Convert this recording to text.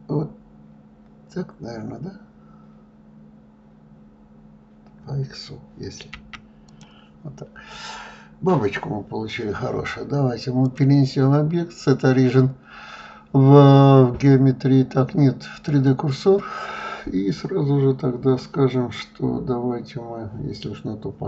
Вот так, наверное, да? По иксу, если. Вот так. Бабочку мы получили хорошую. Давайте мы перенесем объект с этой origin в геометрии. Так, нет, в 3D курсор. И сразу же тогда скажем, что давайте мы, если уж на то пошло.